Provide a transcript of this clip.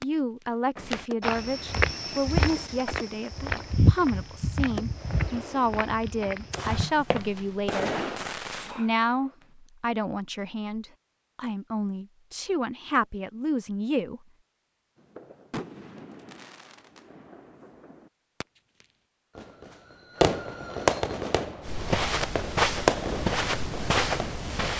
You, Alexey Fyodorovitch, were witness yesterday of that abominable scene, and saw what I did. I shall forgive you later. Now I don't want your hand. I am only too unhappy at losing you."